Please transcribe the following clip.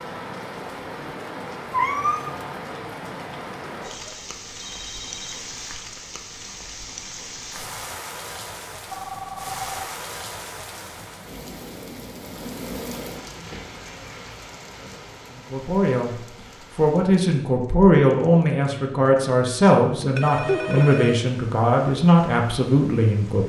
Corporeal. For what is incorporeal only as regards ourselves and not in relation to God is not absolutely incorporeal.